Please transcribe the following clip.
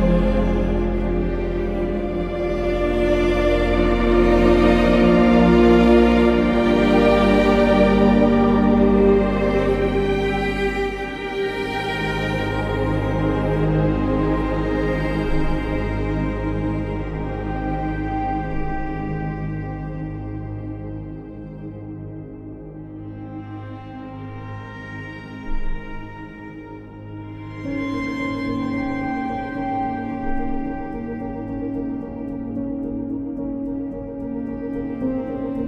(no speech)